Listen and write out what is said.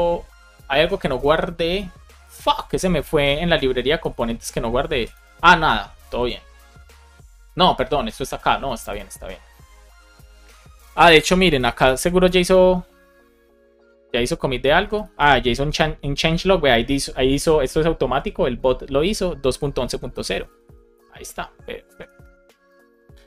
Hay algo que no guardé. Fuck, que se me fue en la librería de componentes que no guardé. Ah, nada, todo bien. No, perdón, esto está acá. No, está bien, está bien. Ah, de hecho, miren, acá seguro ya hizo commit de algo. Ah, ya hizo un changelog. Ahí hizo, esto es automático, el bot lo hizo, 2.11.0. Ahí está, perfecto.